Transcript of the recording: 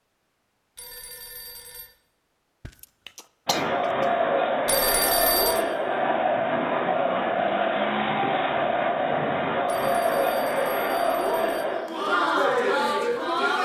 (no speech)